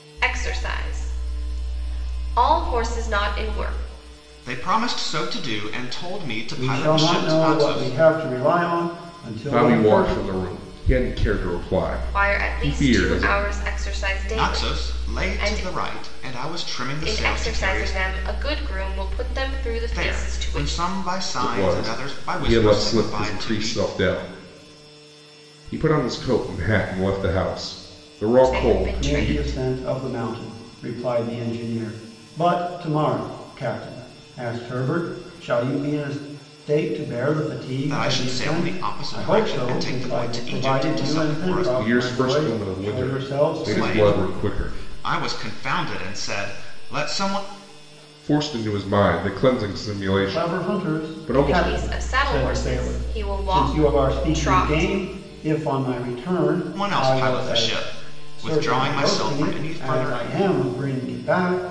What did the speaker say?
Exercise. All horses not in work. They promised so to do and told me to pilot the ship to Paxos. We shall not know what we have to rely on until Tommy walked from the room. He hadn't cared to reply. Require at least 2 hours exercise daily. Naxos lay to the right, and I was trimming the sails. In exercising them, a good groom will put them through the phases to which some by signs and others by whispers. He had let slip his increased self-doubt. He put on his coat and hat and left the house. The raw cold. Make the ascent of the mountain, replied the engineer. But tomorrow, Captain, asked Herbert, shall you be in a state to bear the fatigue? That I should sail in the opposite direction and take the boat to Egypt into some forest. The year's first moment of winter made his blood work quicker. I was confounded and said, let someone... Forced into his mind the cleansing simulation. Clever hunters, but almost of saddle horses, he will walk, since you are speaking game, if on my return, one else pilot the ship, withdrawing myself from any further... As I am of bringing it back,